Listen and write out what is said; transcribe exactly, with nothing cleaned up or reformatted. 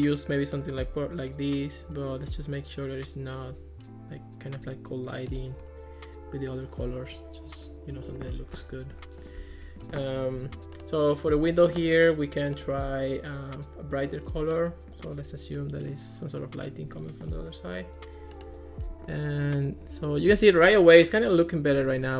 use maybe something like like this, but let's just make sure that it's not like kind of like colliding with the other colors. Just, you know, something that looks good. Um, so for the window here, we can try uh, a brighter color. So let's assume that is some sort of lighting coming from the other side. And so you can see it right away, it's kind of looking better right now.